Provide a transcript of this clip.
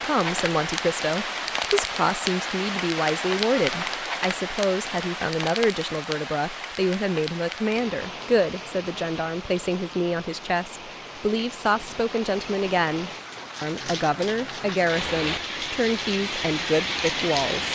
"Come," said Monte Cristo, "this cross seems to me to be wisely awarded. I suppose, had he found another additional vertebra, they would have made him a commander." "Good," said the gendarme, placing his knee on his chest. "Believe soft-spoken gentlemen again. A governor, a garrison, turnkeys, and good thick walls."